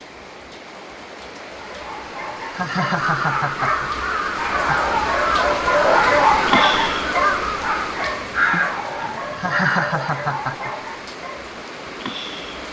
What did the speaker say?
(no speech)